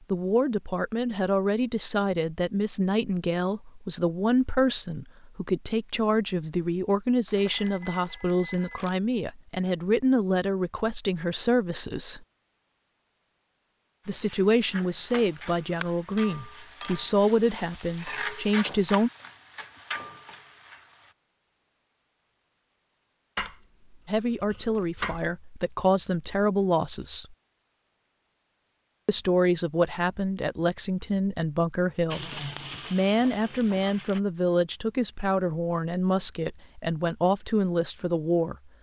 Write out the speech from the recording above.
The War Department had already decided that Miss Nightingale was the one person who could take charge of the reorganization of the hospitals in the Crimea, and had written a letter requesting her services. The situation was saved by General Greene, who saw what had happened, changed his own heavy artillery fire that caused them terrible losses. The stories of what happened at Lexington and Bunker Hill. Man after man from the village took his powder horn and musket and went off to enlist for the war.